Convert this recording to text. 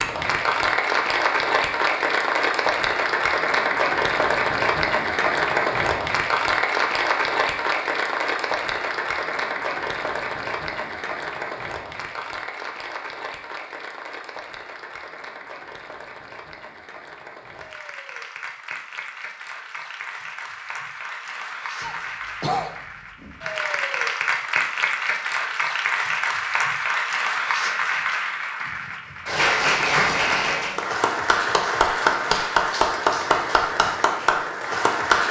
(no speech)